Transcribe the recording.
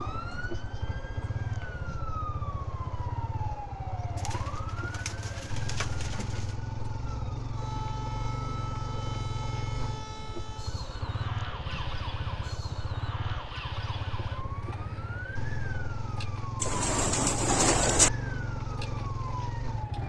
(no speech)